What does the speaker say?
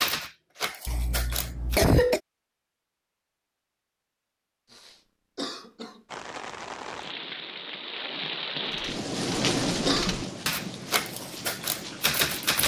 (no speech)